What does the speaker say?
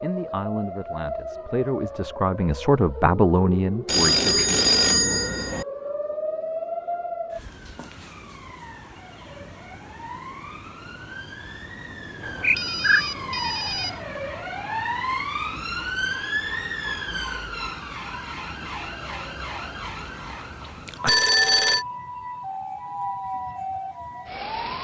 In the island of Atlantis, Plato is describing a sort of Babylonian or Egyptian.